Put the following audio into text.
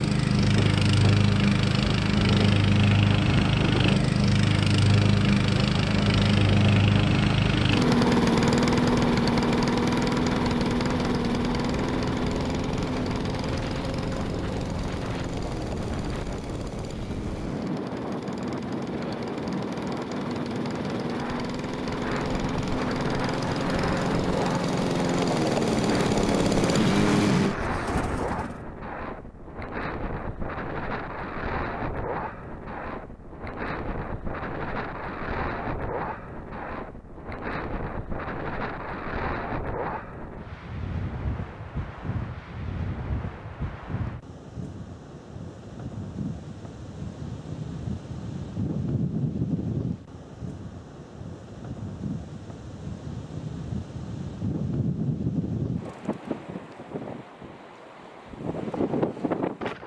(no speech)